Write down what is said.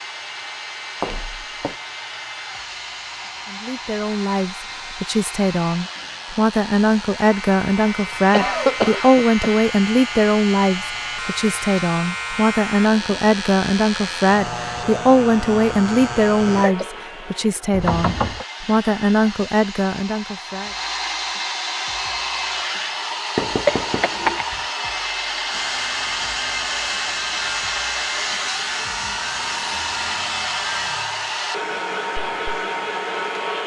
and lead their own lives, but she stayed on. Mother and Uncle Edgar and Uncle Fred, they all went away and lived their own lives, but she stayed on. Mother and Uncle Edgar and Uncle Fred, they all went away and lived their own lives, but she stayed on. Mother and Uncle Edgar and Uncle Fred.